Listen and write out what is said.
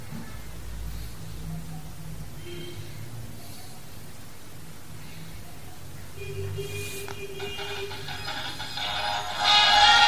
(no speech)